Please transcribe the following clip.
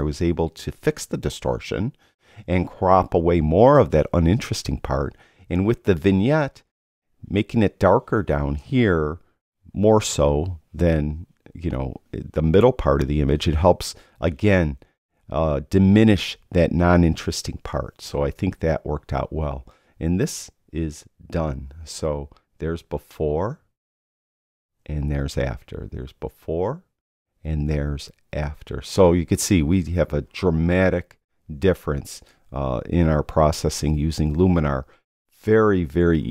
I was able to fix the distortion and crop away more of that uninteresting part. And with the vignette, making it darker down here, more so than, the middle part of the image, it helps, again, diminish that non-interesting part. So I think that worked out well. And this is done. So there's before and there's after. There's before and there's after. So you can see we have a dramatic difference in our processing using Luminar. Very, very easy.